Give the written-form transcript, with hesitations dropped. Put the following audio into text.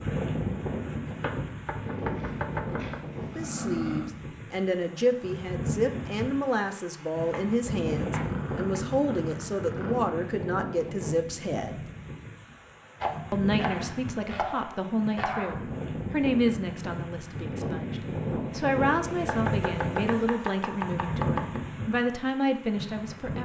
his sleeves, and in a jiffy had Zip and the molasses ball in his hands and was holding it so that the water could not get to Zip's head. Night Nurse sleeps like a top the whole night through. Her name is next on the list of being expunged. So I roused myself again and made a little blanket removing tour, and by the time I had finished I was forever